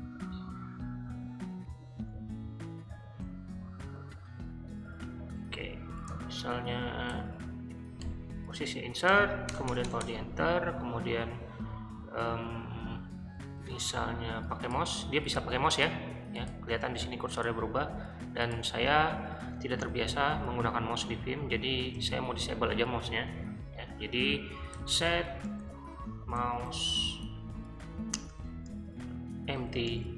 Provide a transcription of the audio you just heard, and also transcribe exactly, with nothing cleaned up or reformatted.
Oke, misalnya posisi insert, kemudian kalau di enter, kemudian um, misalnya pakai mouse, dia bisa pakai mouse ya, ya kelihatan di sini kursornya berubah, dan saya tidak terbiasa menggunakan mouse di Vim, jadi saya mau disable aja mouse-nya, ya. Jadi set mouse empty